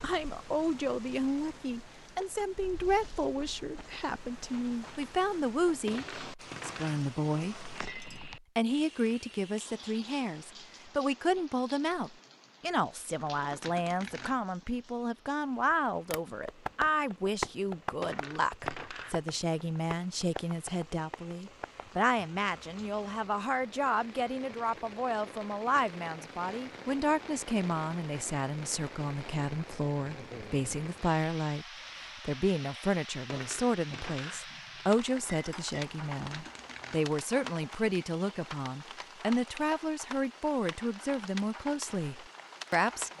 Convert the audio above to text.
I'm Ojo the Unlucky, and something dreadful was sure to happen to me. We found the Woozy, explained the boy, and he agreed to give us the 3 hairs, but we couldn't pull them out. In all civilized lands, the common people have gone wild over it. I wish you good luck, said the Shaggy Man, shaking his head doubtfully. But I imagine you'll have a hard job getting a drop of oil from a live man's body. When darkness came on and they sat in a circle on the cabin floor, facing the firelight, there being no furniture of any sort in the place, Ojo said to the Shaggy Man, they were certainly pretty to look upon, and the travelers hurried forward to observe them more closely. Perhaps